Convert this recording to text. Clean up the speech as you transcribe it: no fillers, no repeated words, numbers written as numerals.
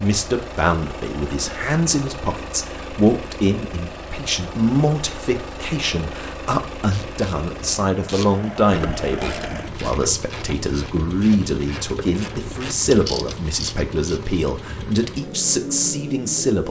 Mr. Bounderby, with his hands in his pockets, walked in impatient mortification up and down at the side of the long dining-table, while the spectators greedily took in every syllable of Mrs. Pegler's appeal, and at each succeeding syllable